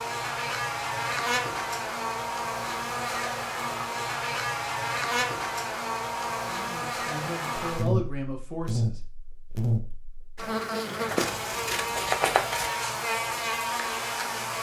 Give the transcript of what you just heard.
Parallelogram of forces.